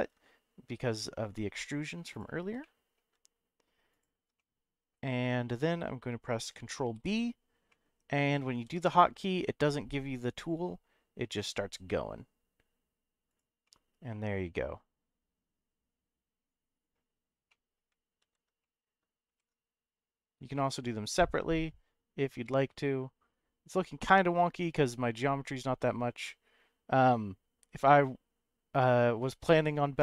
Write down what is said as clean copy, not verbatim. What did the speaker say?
because of the extrusions from earlier. And then I'm going to press Control B, and when you do the hotkey, it doesn't give you the tool, it just starts going. And there you go. You can also do them separately if you'd like to. It's looking kind of wonky because my geometry is not that much. If I was planning on